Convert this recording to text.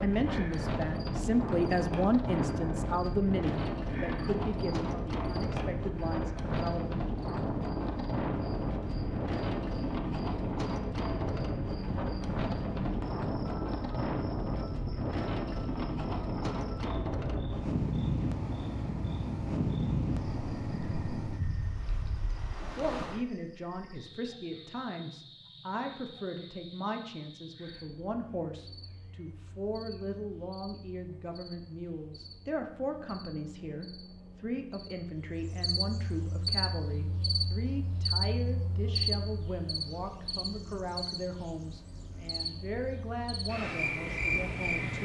I mention this fact simply as one instance out of the many that could be given on the unexpected lines of development. Even if John is frisky at times, I prefer to take my chances with the one horse to 4 little long-eared government mules. There are 4 companies here, 3 of infantry and 1 troop of cavalry. 3 tired, disheveled women walked from the corral to their homes, and very glad one of them was to get home too.